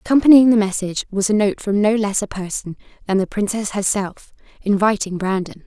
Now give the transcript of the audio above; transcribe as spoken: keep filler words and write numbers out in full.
Accompanying the message was a note from no less a person than the princess herself, inviting Brandon.